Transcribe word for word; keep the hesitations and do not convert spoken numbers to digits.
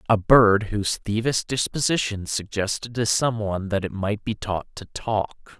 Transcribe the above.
a bird whose thievish disposition suggested to someone that it might be taught to talk.